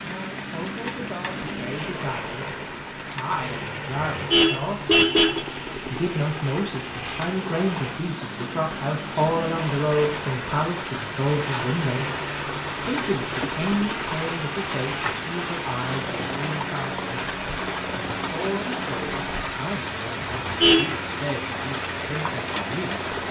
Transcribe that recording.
Hi, you did not notice the tiny grains of pieces that dropped out all along the road from the palace to the soldier's window. These are the pains carrying the face of evil eyes and green characters. All the soldiers, I say, the princess